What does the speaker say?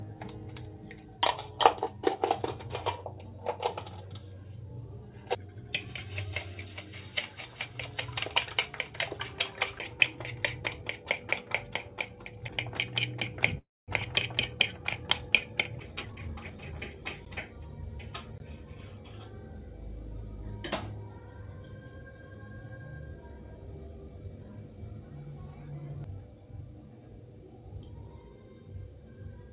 (no speech)